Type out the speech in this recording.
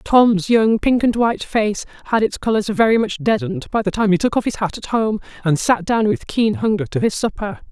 Tom's young pink and white face had its colours very much deadened by the time he took off his hat at home and sat down with keen hunger to his supper.